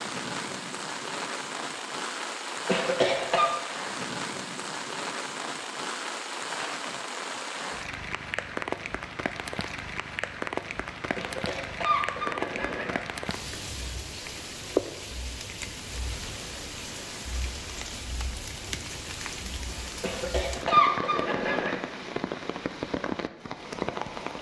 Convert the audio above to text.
(no speech)